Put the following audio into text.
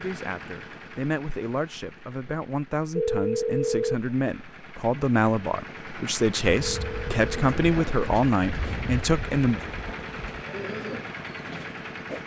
days after they met with a large ship of about 1,000 tons and 600 men called the Malabar, which they chased, kept company with her all night, and took in the